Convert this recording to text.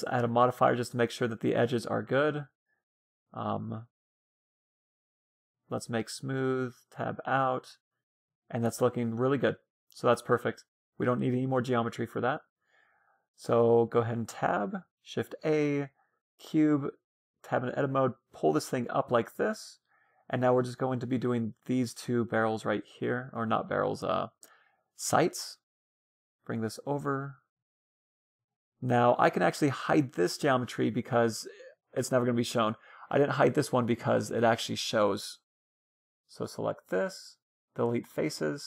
add a modifier just to make sure that the edges are good. Let's make smooth, tab out, and that's looking really good. So that's perfect. We don't need any more geometry for that. So go ahead and tab, Shift A, cube, tab in edit mode, pull this thing up like this, and now we're just going to be doing these two barrels right here, or not barrels, sights. Bring this over. Now I can actually hide this geometry because it's never going to be shown. I didn't hide this one because it actually shows. So select this, delete faces,